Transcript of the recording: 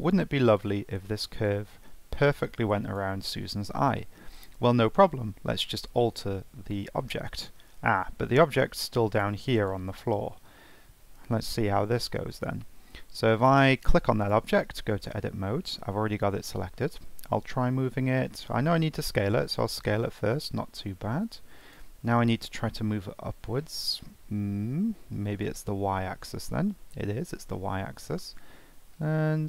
Wouldn't it be lovely if this curve perfectly went around Susan's eye? Well, no problem, let's just alter the object. But the object's still down here on the floor. Let's see how this goes then. So if I click on that object, go to edit mode, I've already got it selected. I'll try moving it. I know I need to scale it, so I'll scale it first, not too bad. Now I need to try to move it upwards. Maybe it's the y-axis then. It is, it's the y-axis. And